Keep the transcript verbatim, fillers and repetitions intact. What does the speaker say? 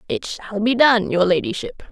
"It shall be done, your ladyship."